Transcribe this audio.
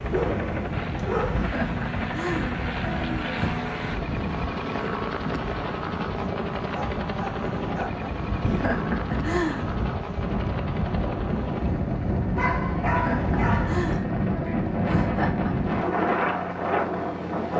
(no speech)